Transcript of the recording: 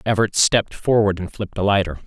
Everett stepped forward and flipped the lighter.